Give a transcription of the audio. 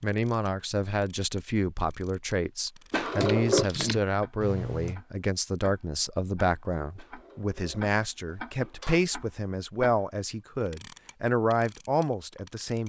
Many monarchs have had just a few popular traits, and these have stood out brilliantly against the darkness of the background. With his master, kept pace with him as well as he could, and arrived almost at the same